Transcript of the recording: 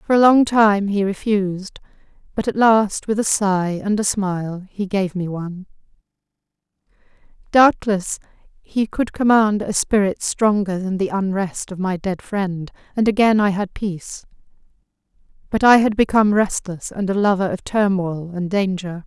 For a long time he refused, but at last, with a sigh and a smile, he gave me one. Doubtless he could command a spirit stronger than the unrest of my dead friend, and again I had peace. But I had become restless and a lover of turmoil and danger.